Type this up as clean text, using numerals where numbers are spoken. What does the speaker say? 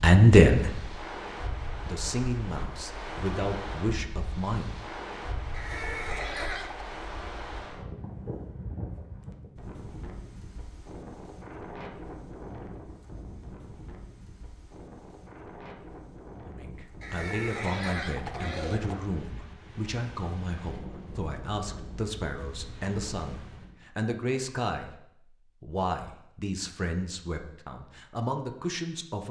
And then the singing mouse without wish of mine. I lay upon my bed in the little room which I call my home. So I asked the sparrows and the sun and the grey sky why these friends wept down among the cushions of